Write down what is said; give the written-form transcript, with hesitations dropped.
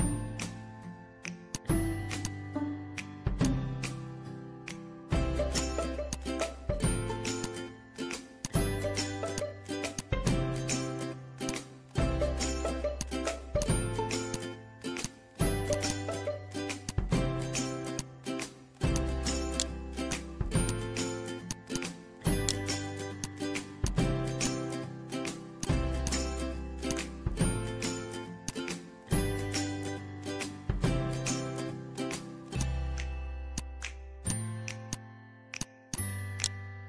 (no speech)